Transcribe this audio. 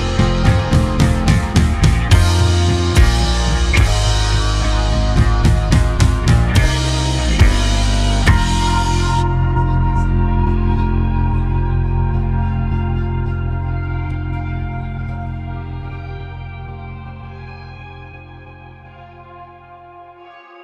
(no speech)